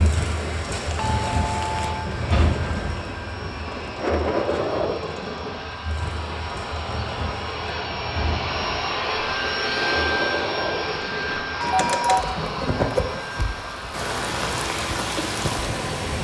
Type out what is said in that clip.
(no speech)